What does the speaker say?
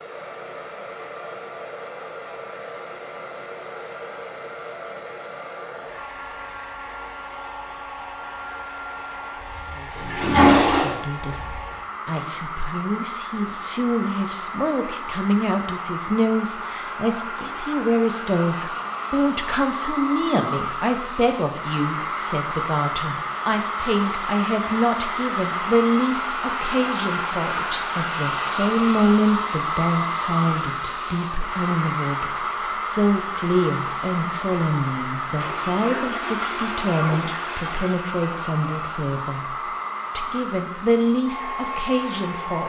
I suppose he'll soon have smoke coming out of his nose as if he were a stove. "Don't come so near me, I beg of you," said the Garter. "I think I have not given the least occasion for it." At the same moment the bell sounded deep in the wood, so clear and solemnly that Father Sixty determined to penetrate somewhat further. "Given the least occasion for